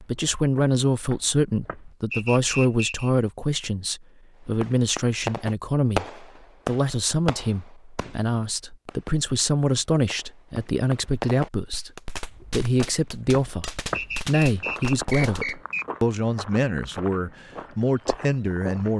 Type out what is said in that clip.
But just when Ranazaur felt certain that the Viceroy was tired of questions of administration and economy, the latter summoned him and asked. The prince was somewhat astonished at the unexpected outburst, but he accepted the offer. Nay, he was glad of it. Valjean's manners were more tender and more